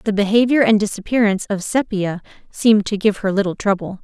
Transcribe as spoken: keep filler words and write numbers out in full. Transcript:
The behavior and disappearance of Sepia seemed to give her little trouble.